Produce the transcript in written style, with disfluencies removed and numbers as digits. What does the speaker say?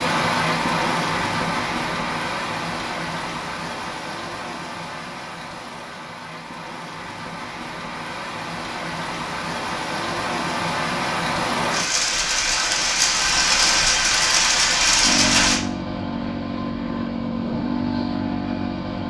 (no speech)